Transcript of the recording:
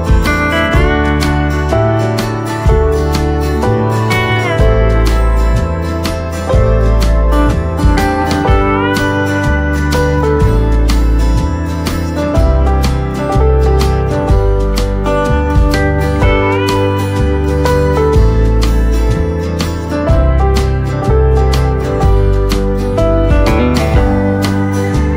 (no speech)